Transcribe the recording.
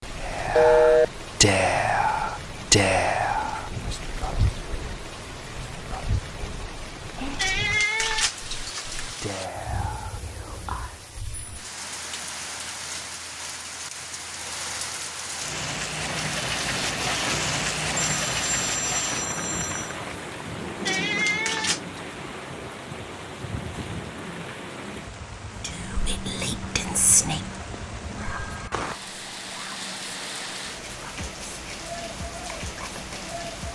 (no speech)